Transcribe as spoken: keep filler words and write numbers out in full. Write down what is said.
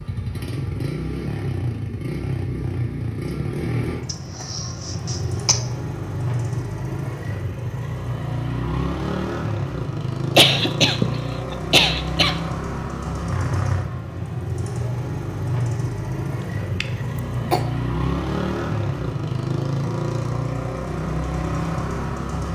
(no speech)